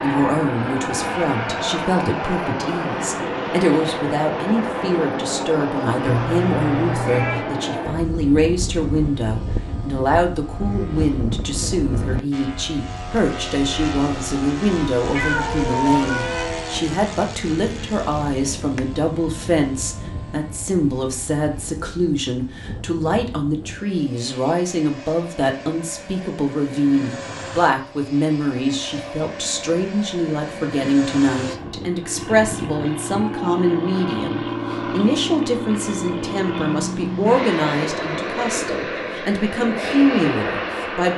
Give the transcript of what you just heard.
In her own, which was front, she felt at perfect ease, and it was without any fear of disturbing either him or Luther that she finally raised her window and allowed the cool wind to soothe her heated cheek. Perched as she was in the window overlooking the lane, she had but to lift her eyes from the double fence, that symbol of sad seclusion, to light on the trees rising above that unspeakable ravine. Black with memories, she felt strangely like forgetting tonight, and expressible in some common medium. Initial differences in temper must be organized into custom, and become cumulative by